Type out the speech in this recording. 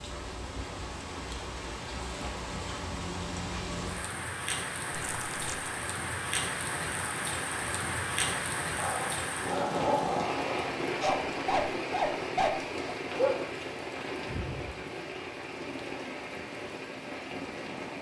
(no speech)